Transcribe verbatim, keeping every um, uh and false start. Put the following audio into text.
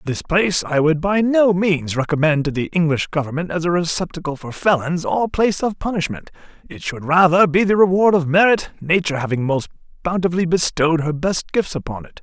This place I would by no means recommend to the English government as a receptacle for felons or place of punishment. It should rather be the reward of merit, nature having most bountifully bestowed her best gifts upon it.